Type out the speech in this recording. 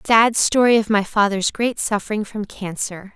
Dad's story of my father's great suffering from cancer.